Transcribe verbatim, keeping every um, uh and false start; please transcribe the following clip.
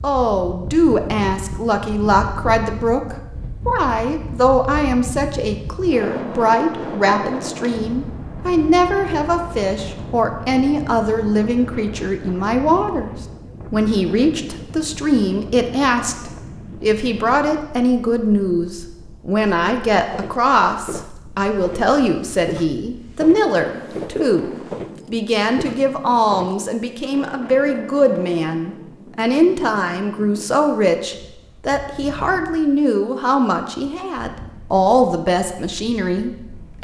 "Oh, do ask, Lucky Luck," cried the brook. "Why, though I am such a clear, bright, rapid stream, I never have a fish or any other living creature in my waters." When he reached the stream, it asked if he brought it any good news. "When I get across, I will tell you," said he. The miller, too, began to give alms and became a very good man, and in time grew so rich that he hardly knew how much he had. All the best machinery